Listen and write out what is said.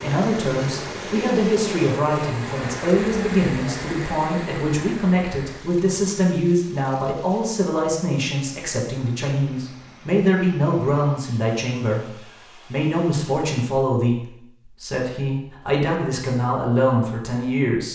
In other terms, we have the history of writing from its earliest beginnings to the point at which we connected with the system used now by all civilized nations excepting the Chinese. May there be no groans in thy chamber. May no misfortune follow thee. Said he, I dug this canal alone for 10 years.